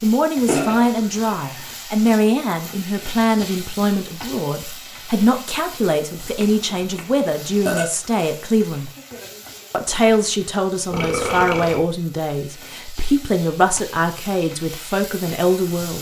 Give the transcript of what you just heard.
The morning was fine and dry, and Marianne, in her plan of employment abroad, had not calculated for any change of weather during their stay at Cleveland. What tales she told us on those faraway autumn days, peopling the russet arcades with folk of an elder world.